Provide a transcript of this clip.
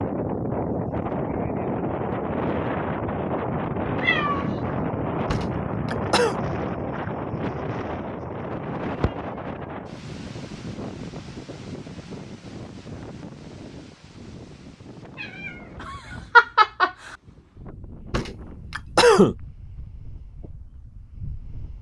(no speech)